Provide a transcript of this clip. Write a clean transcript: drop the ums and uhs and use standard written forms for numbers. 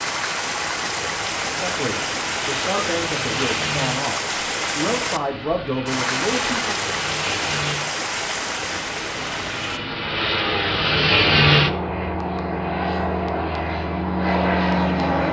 Exactly. The sharp ends of the bill sawn off, the outside rubbed over with a little piece of...